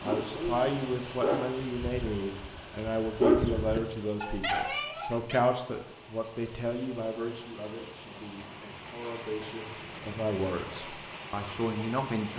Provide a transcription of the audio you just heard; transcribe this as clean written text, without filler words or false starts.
I will supply you with whatever you may need, and I will give you a letter to those people, so couched that what they tell you by virtue of it shall be a corroboration of my words. By showing enough interest